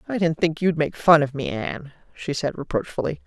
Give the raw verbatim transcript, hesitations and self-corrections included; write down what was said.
"I didn't think you'd make fun of me, Anne," she said reproachfully.